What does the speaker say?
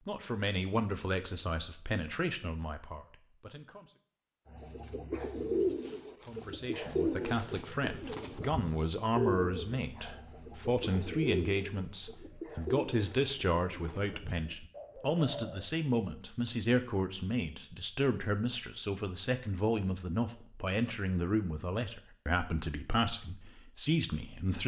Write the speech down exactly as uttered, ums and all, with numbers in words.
not from any wonderful exercise of penetration on my part, but in consequence conversation with a Catholic friend. Gunn was armourer's mate, fought in three engagements, and got his discharge without pension. Almost at the same moment, Missus Eyrecourt's maid disturbed her mistress over the second volume of the novel by entering the room with a letter. Who happened to be passing, seized me and threw